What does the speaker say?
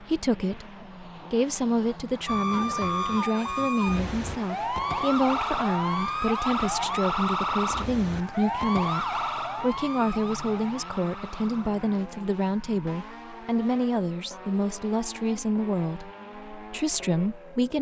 He took it, gave some of it to the charming wizard, and drank the remainder himself. He embarked for Ireland, but a tempest drove him to the coast of England, near Camelot, where King Arthur was holding his court, attended by the Knights of the Round Table, and many others, the most illustrious in the world. Tristram, weak and